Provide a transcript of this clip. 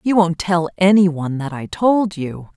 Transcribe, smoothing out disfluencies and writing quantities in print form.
You won't tell anyone that I told you.